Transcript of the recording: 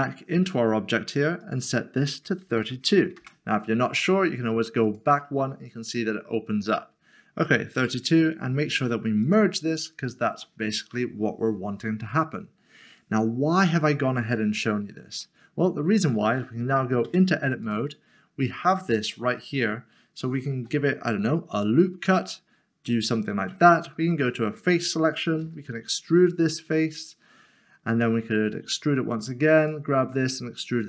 back into our object here and set this to 32. Now, if you're not sure, you can always go back one. You can see that it opens up. Okay, 32, and make sure that we merge this because that's basically what we're wanting to happen. Now, why have I gone ahead and shown you this? Well, the reason why is we can now go into edit mode. We have this right here, so we can give it, I don't know, a loop cut, do something like that. We can go to a face selection, we can extrude this face, and then we could extrude it once again, grab this and extrude